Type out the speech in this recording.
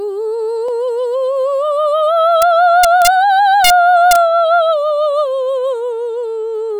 (no speech)